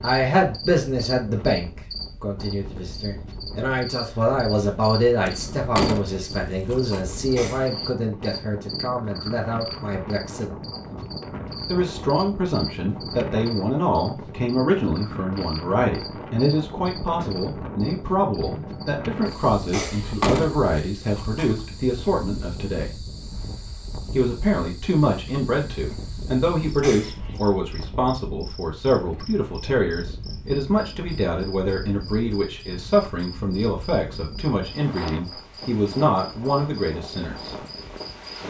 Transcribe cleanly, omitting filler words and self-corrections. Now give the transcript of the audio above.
I had business at the bank, continued the visitor, and I thought while I was about it I'd step on Rose's pet eagles and see if I couldn't get her to come and let out my black silk. There is strong presumption that they one and all came originally from one variety, and it is quite possible, nay probable, that different crosses into other varieties have produced the assortment of today. He was apparently too much inbred to, and though he produced, or was responsible for several beautiful terriers, it is much to be doubted whether in a breed which is suffering from the ill effects of too much inbreeding, he was not one of the greatest sinners.